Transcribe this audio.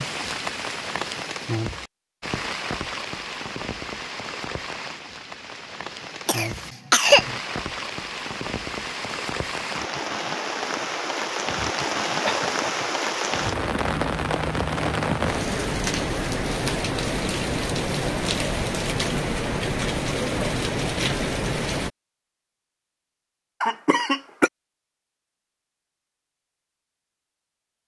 (no speech)